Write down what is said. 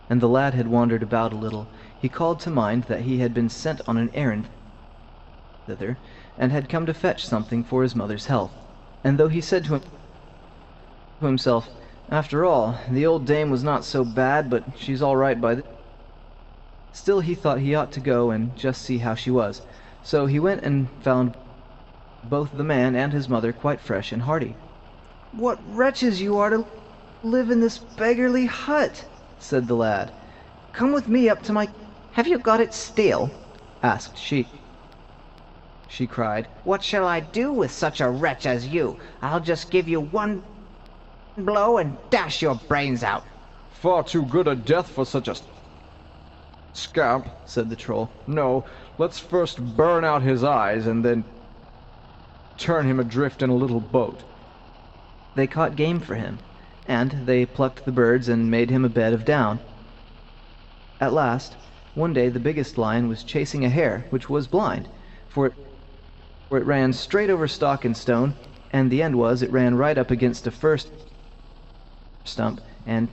and the lad had wandered about a little, he called to mind that he had been sent on an errand thither, and had come to fetch something for his mother's health. And though he said to himself, "After all, the old dame was not so bad, but she's all right by this," still he thought he ought to go and just see how she was. So he went and found both the man and his mother quite fresh and hearty. "What wretches you are to live in this beggarly hut," said the lad. "Come with me up to my—" "Have you got it still?" asked she. She cried, "What shall I do with such a wretch as you? I'll just give you one blow and dash your brains out." "Far too good a death for such a scamp," said the Troll. "No, let's first burn out his eyes and then turn him adrift in a little boat." They caught game for him, and they plucked the birds and made him a bed of down. At last, one day the biggest lion was chasing a hare which was blind, for it ran straight over stock and stone, and the end was it ran right up against a first stump and